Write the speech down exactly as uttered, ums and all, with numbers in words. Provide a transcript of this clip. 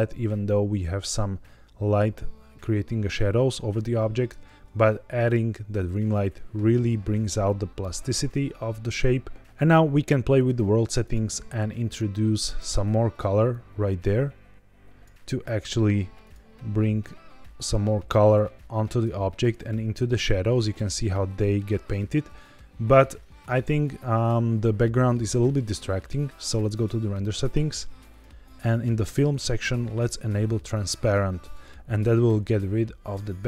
even though we have some light creating shadows over the object, but adding the dream light really brings out the plasticity of the shape. And now we can play with the world settings and introduce some more color right there to actually bring some more color onto the object and into the shadows. You can see how they get painted, but I think um, the background is a little bit distracting, so let's go to the render settings, and in the film section let's enable transparent, and that will get rid of the